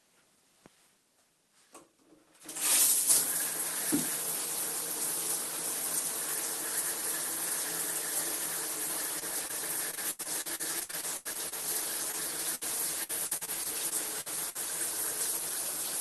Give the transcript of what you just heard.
(no speech)